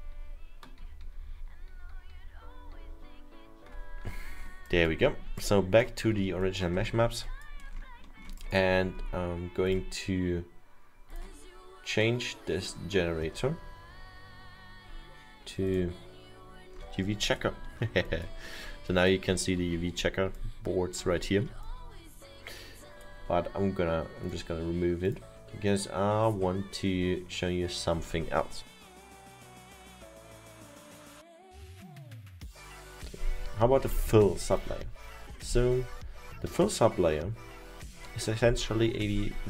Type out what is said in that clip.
There we go. So back to the original mesh maps, and I'm going to change this generator to UV checker. So now you can see the UV checker boards right here, but I'm just gonna remove it because I want to show you something else. How about the fill sublayer? So the fill sublayer is essentially a